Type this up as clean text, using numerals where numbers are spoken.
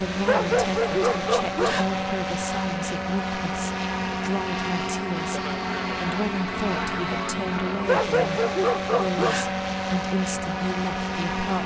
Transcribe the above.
A violent effort to check all further signs of weakness dried my tears, and when I thought he had turned away again, rose and instantly left the apartment.